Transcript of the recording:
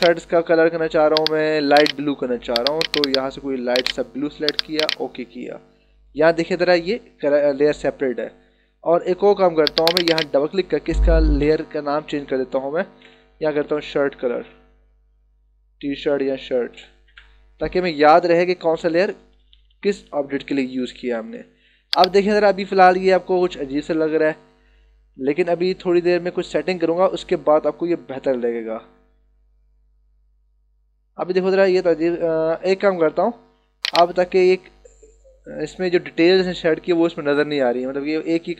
Threads का colour करना चाह रहा हूँ मैं लाइट ब्लू करना चाह रहा हूँ, तो यहाँ से कोई लाइट सा ब्लू सेलेक्ट किया, ओके किया। यहाँ देखिए ज़रा ये लेयर सेपरेट है। और एक और काम करता हूँ मैं, यहाँ डबल क्लिक करके इसका लेयर का नाम चेंज कर देता हूँ मैं। यहाँ करता हूँ शर्ट कलर, टी शर्ट या शर्ट, ताकि हमें याद रहे कि कौन सा लेयर किस ऑब्जेक्ट के लिए यूज़ किया हमने। अब देखिए ज़रा, अभी फ़िलहाल ये आपको कुछ अजीब सा लग रहा है, लेकिन अभी थोड़ी देर में कुछ सेटिंग करूँगा, उसके बाद आपको ये बेहतर लगेगा। अभी देखो ज़रा ये तो अजीब। एक काम करता हूँ अब, ताकि एक इसमें जो डिटेल्स हैं शर्ट की वो इसमें नज़र नहीं आ रही है, मतलब ये एक ही